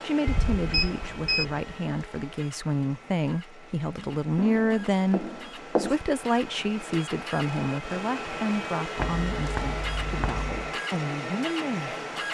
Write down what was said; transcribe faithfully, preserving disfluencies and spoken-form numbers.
She made a timid reach with her right hand for the gay swinging thing. He held it a little nearer, then, swift as light, she seized it from him with her left and dropped on the instant. Only women there.